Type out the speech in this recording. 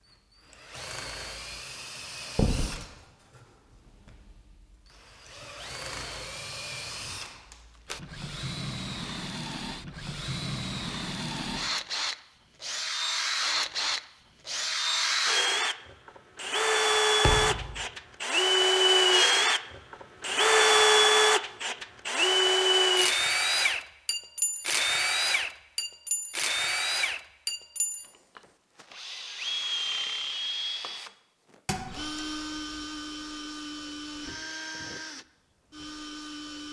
(no speech)